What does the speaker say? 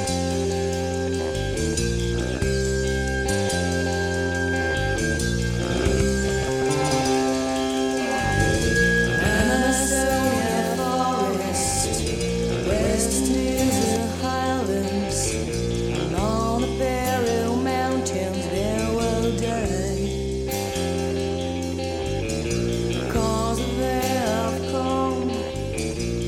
(no speech)